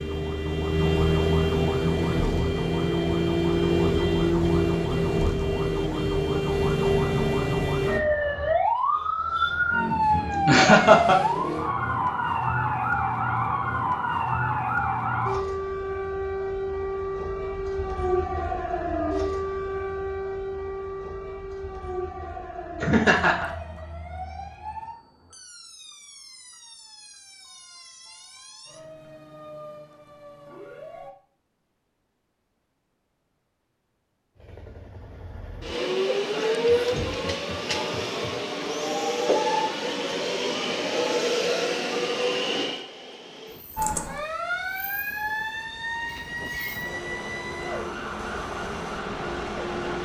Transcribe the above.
(no speech)